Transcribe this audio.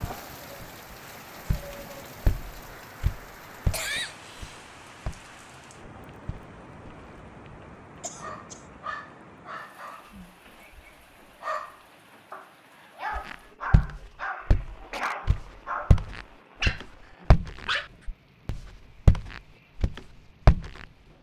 (no speech)